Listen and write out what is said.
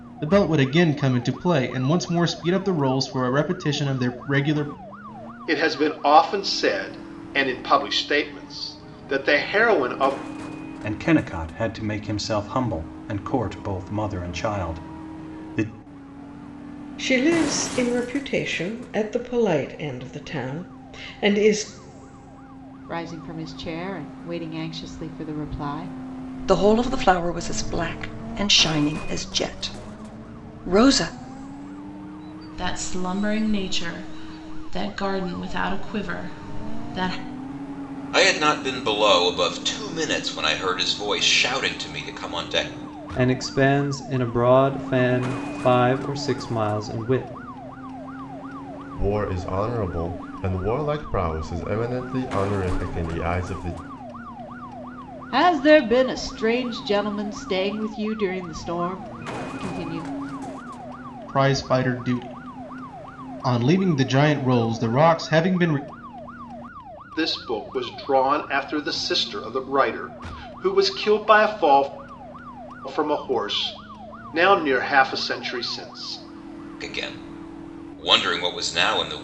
The belt would again come into play, and once more speed up the rolls for a repetition of their regular... It has been often said, and in published statements, that the heroine of... And Kennicott had to make himself humble and court both mother and child. She lives in reputation at the polite end of the town, and is... Rising from his chair and waiting anxiously for the reply. The whole of the flower was as black and shining as jet. Rosa! That slumbering nature, that garden without a quiver, that... I had not been below above 2 minutes when I heard his voice shouting to me to come on deck. And expands in a broad fan 5 or 6 miles in width. War is honorable, and warlike prowess is eminently honorific in the eyes of the... Has there been a strange gentleman staying with you during the storm? Continue. Prize fighter duty. On leaving the giant rolls, the rocks having been... This book was drawn after the sister of the writer, who was killed by a fall from a horse, now near half a century since. Again, wondering what was now in the